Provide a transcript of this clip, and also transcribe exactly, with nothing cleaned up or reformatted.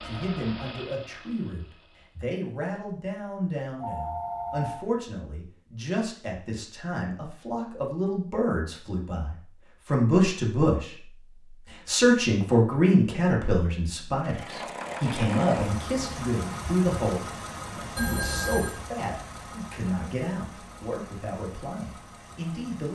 to hid them under a tree root. They rattled down, down, down. Unfortunately, just at this time, a flock of little birds flew by, from bush to bush, searching for green caterpillars and spiders. He came up and kissed Goody through the hole. He was so fat, he could not get out, work without replying. Indeed, the